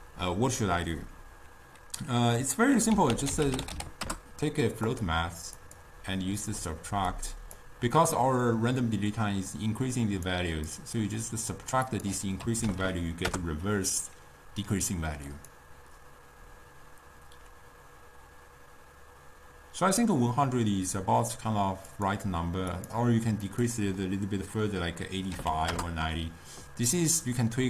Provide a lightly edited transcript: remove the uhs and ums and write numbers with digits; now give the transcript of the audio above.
what should I do? It's very simple. Just take a float math and use the subtract. Because our random delay time is increasing the values, so you just subtract this increasing value, you get the reverse decreasing value. So I think 100 is about kind of right number, or you can decrease it a little bit further, like 85 or 90. This is, you can tweak